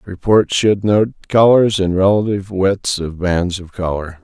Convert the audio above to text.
Report should note colors and relative widths of bands of color.